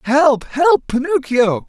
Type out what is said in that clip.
Help! Help, Pinocchio!